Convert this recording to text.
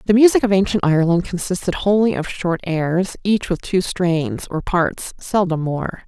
The music of ancient Ireland consisted wholly of short airs, each with 2 strains or parts, seldom more.